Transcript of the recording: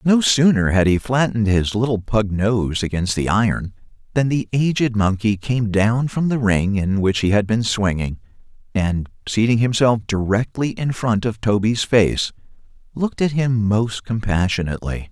No sooner had he flattened his little pug nose against the iron than the aged monkey came down from the ring in which he had been swinging, and, seating himself directly in front of Toby's face, looked at him most compassionately.